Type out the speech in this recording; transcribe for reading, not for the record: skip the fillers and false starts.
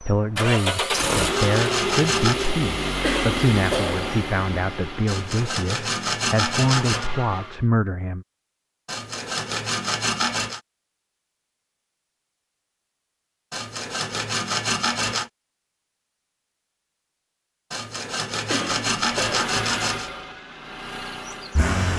till it grayed that there could be peace. But soon afterwards he found out that Theodosius had formed a plot to murder him.